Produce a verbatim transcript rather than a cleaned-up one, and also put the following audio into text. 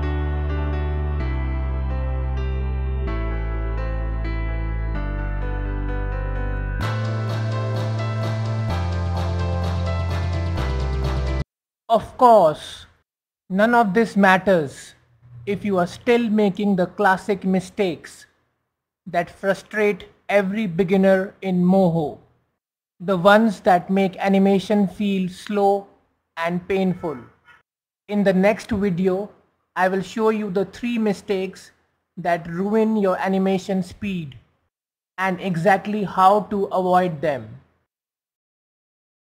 Of course, none of this matters if you are still making the classic mistakes that frustrate every beginner in Moho, the ones that make animation feel slow and painful. In the next video, I will show you the three mistakes that ruin your animation speed and exactly how to avoid them.